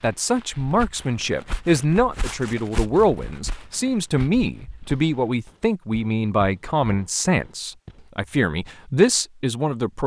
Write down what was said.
That such marksmanship is not attributable to whirlwinds seems to me to be what we think we mean by common sense. I fear me, this is one of the